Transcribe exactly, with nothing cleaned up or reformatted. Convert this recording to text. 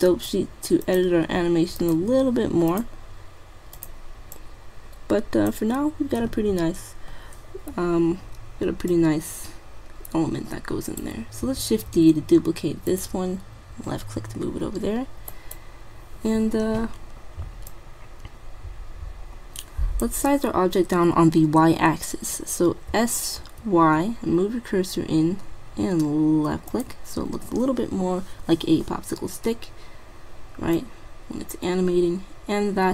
dope sheet to edit our animation a little bit more. But uh, for now, we've got a pretty nice, um, got a pretty nice element that goes in there. So let's Shift D to duplicate this one, left click to move it over there, and uh, let's size our object down on the Y-axis. So S Y, move your cursor in, and left click, so it looks a little bit more like a popsicle stick, right, when it's animating, and that